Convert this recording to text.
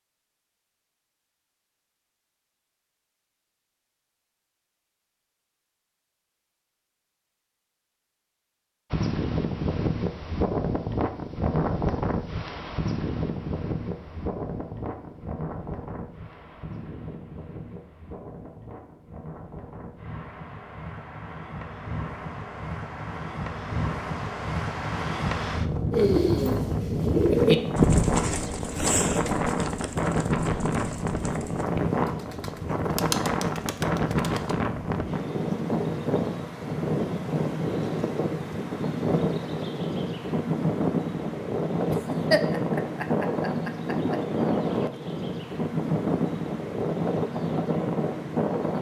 (no speech)